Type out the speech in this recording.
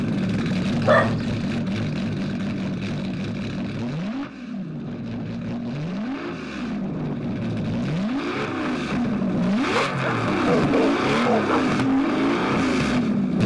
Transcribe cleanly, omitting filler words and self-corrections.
(no speech)